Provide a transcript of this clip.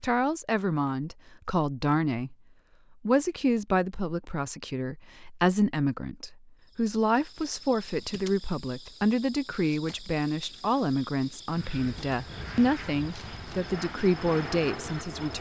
Charles Evrémonde, called Darnay, was accused by the public prosecutor as an emigrant, whose life was forfeit to the Republic under the decree which banished all emigrants on pain of death. Nothing that the decree bore date since his return